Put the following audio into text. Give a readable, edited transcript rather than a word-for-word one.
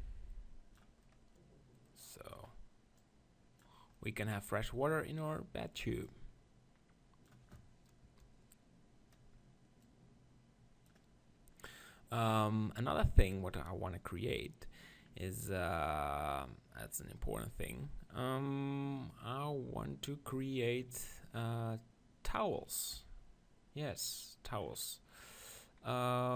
So we can have fresh water in our bath tube. Another thing what I want to create is that's an important thing. I want to create towels. Yes, towels.